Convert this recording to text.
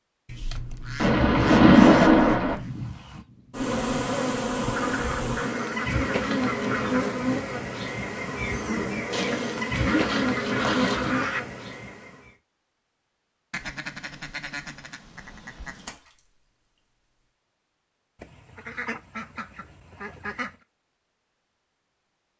(no speech)